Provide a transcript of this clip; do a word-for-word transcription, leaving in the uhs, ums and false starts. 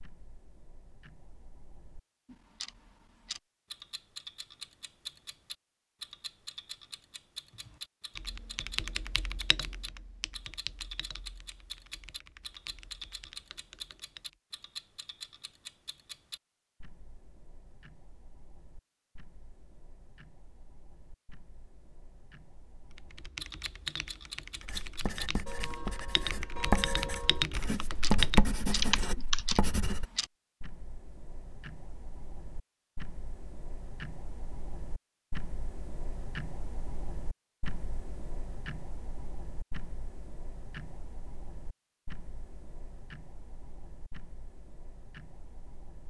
(no speech)